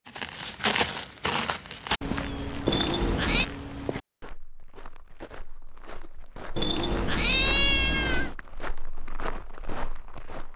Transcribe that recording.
(no speech)